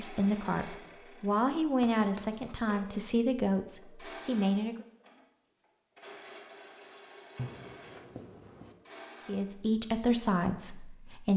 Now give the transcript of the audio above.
in the cart. While he went out a second time to see the goats, he made an agreement. Kids each at their sides, and